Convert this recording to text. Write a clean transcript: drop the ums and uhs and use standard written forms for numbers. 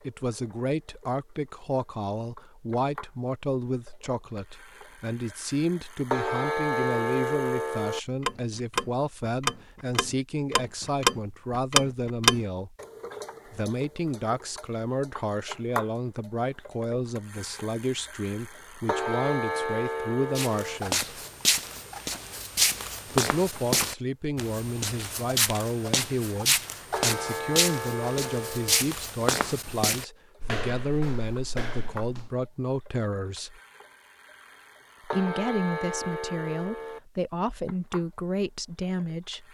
It was a great Arctic hawk owl, white mottled with chocolate, and it seemed to be hunting in a leisurely fashion, as if well-fed and seeking excitement rather than a meal. The mating ducks clamored harshly along the bright coils of the sluggish stream, which wound its way through the marshes. The blue fox, sleeping warm in his dry burrow when he would, and secure in the knowledge of his deep-stored supplies, the gathering menace of the cold brought no terrors. In getting this material, they often do great damage